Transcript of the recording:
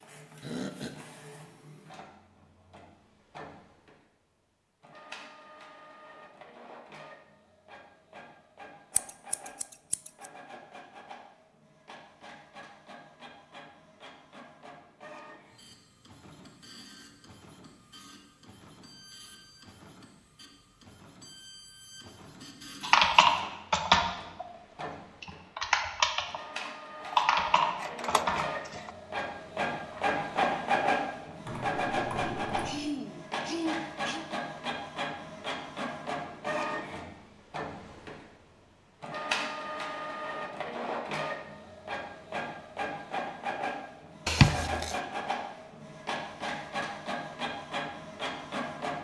(no speech)